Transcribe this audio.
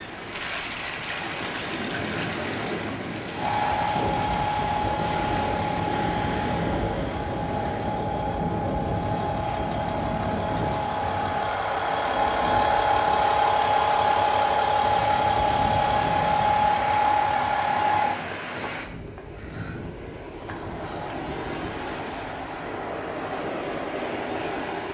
(no speech)